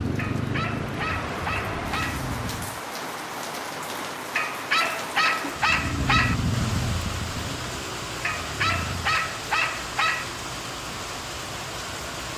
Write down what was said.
(no speech)